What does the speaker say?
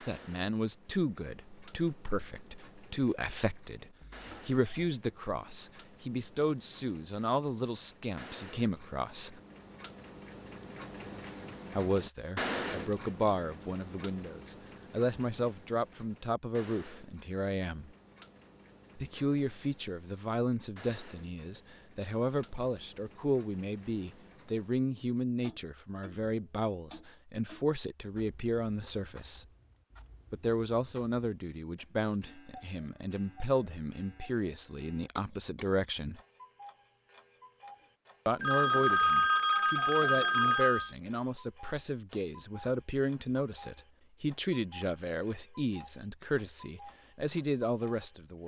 That man was too good, too perfect, too affected. He refused the cross. He bestowed sous on all the little scamps he came across. I was there. I broke a bar of one of the windows. I let myself drop from the top of a roof, and here I am. The peculiar feature of the violence of destiny is, that however polished or cool we may be, they wring human nature from our very bowels, and force it to reappear on the surface. But there was also another duty which bound him and impelled him imperiously in the opposite direction. Sought nor avoided him. He bore that embarrassing and almost oppressive gaze without appearing to notice it. He treated Javert with ease and courtesy, as he did all the rest of the world.